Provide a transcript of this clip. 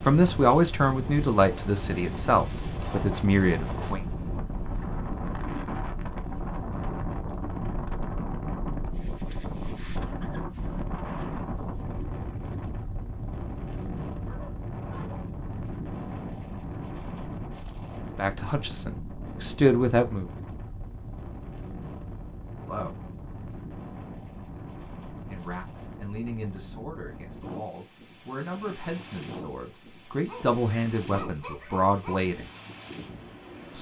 From this we always turn with new delight to the city itself, with its myriad of quaint back to Hutcheson, who stood without moving. Hello. In racks and leaning in disorder against the walls were a number of headsmen's swords, great double-handed weapons with broad blading.